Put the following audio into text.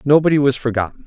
Nobody was forgotten.